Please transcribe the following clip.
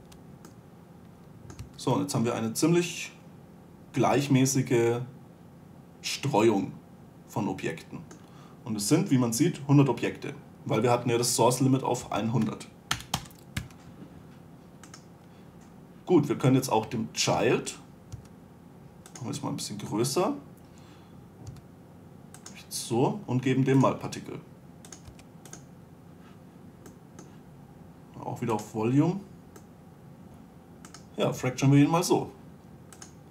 So, und jetzt haben wir eine ziemlich gleichmäßige Streuung von Objekten. Und es sind, wie man sieht, 100 Objekte, weil wir hatten ja das Source Limit auf 100. Gut, wir können jetzt auch dem Child, machen wir es mal ein bisschen größer, so, und geben dem mal Partikel. Auch wieder auf Volume. Ja, fraction wir ihn mal so.